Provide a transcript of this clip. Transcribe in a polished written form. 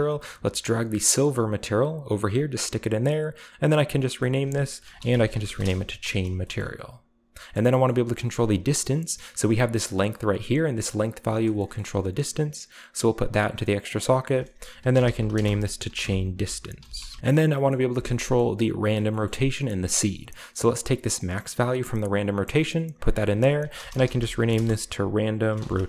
Let's drag the silver material over here to stick it in there, and then I can just rename this, and I can just rename it to chain material. And then I want to be able to control the distance, so we have this length right here, and this length value will control the distance, so we'll put that into the extra socket, and then I can rename this to chain distance. And then I want to be able to control the random rotation and the seed. So let's take this max value from the random rotation, put that in there, and I can just rename this to random rotation.